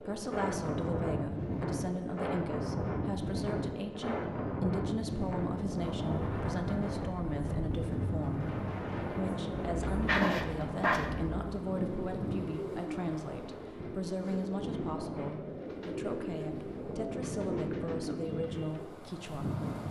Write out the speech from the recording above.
Garcilaso de la Vega, a descendant of the Incas, has preserved an ancient, indigenous poem of his nation presenting the storm myth in a different form, which, as undeniably authentic and not devoid of poetic beauty, I translate, preserving as much as possible the trochaic, tetrasyllabic verse of the original Quechua.